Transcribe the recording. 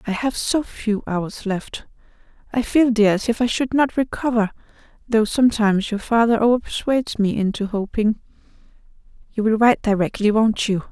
I have so few hours left. I feel, dear, as if I should not recover, though sometimes your father overpersuades me into hoping. You will write directly, won't you?